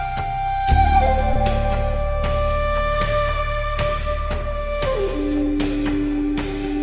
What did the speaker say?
(no speech)